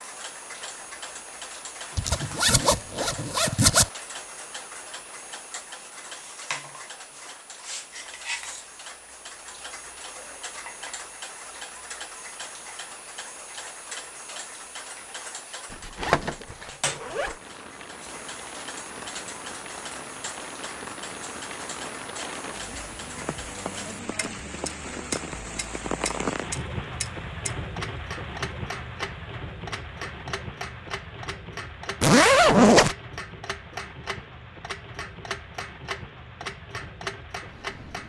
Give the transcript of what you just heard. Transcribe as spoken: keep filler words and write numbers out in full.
(no speech)